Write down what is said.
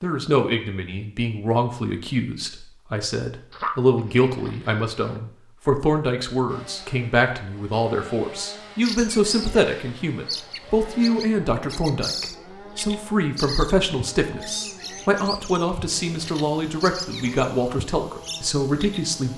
"There is no ignominy in being wrongfully accused," I said, a little guiltily, I must own, for Thorndyke's words came back to me with all their force. "You've been so sympathetic and human, both you and Dr. Thorndyke, so free from professional stiffness. My aunt went off to see Mr. Lawley directly we got Walter's telegram, so ridiculously